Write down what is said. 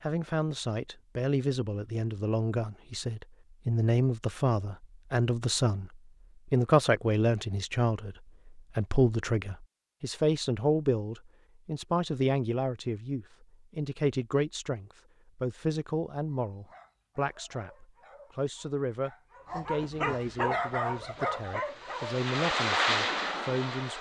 Having found the sight, barely visible at the end of the long gun, he said, "In the name of the Father, and of the Son," in the Cossack way learnt in his childhood, and pulled the trigger. His face and whole build, in spite of the angularity of youth, indicated great strength, both physical and moral. Black strap, close to the river, and gazing lazily at the waves of the Terek as they monotonously foamed and